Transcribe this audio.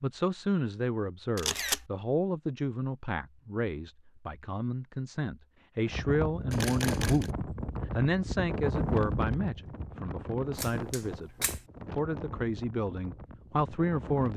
But so soon as they were observed, the whole of the juvenile pack raised, by common consent, a shrill and warning whoop, and then sank as it were by magic from before the sight of their visitor, toward the crazy building, while 3 or 4 of